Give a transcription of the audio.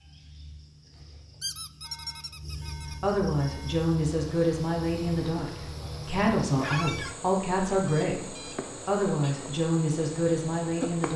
Otherwise, Joan is as good as my lady in the dark. Candles are out. All cats are gray. Otherwise, Joan is as good as my lady in the dark.